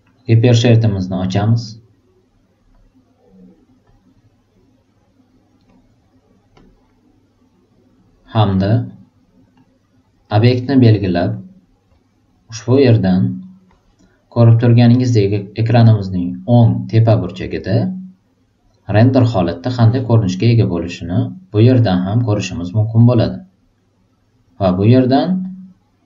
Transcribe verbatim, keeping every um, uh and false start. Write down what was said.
A P I haritamizni ochamiz. Hamda obyektni belgilab, ushbu yerdan ko'rib turganingizdek ekranimizning o'ng tepa burchagida render holatda qanday ko'rinishga ega bo'lishini bu yerdan ham ko'rishimiz mumkin bo'ladi. Va bu yerdan